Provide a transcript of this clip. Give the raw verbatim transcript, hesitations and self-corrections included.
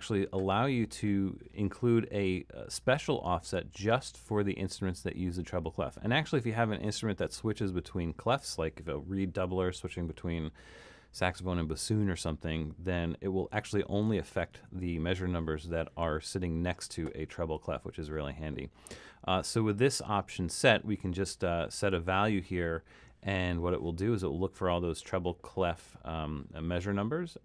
actually allow you to include a, a special offset just for the instruments that use the treble clef. And actually, if you have an instrument that switches between clefs, like if a reed doubler switching between saxophone and bassoon or something, then it will actually only affect the measure numbers that are sitting next to a treble clef, which is really handy. Uh, so with this option set, we can just uh, set a value here, and what it will do is it will look for all those treble clef um, measure numbers,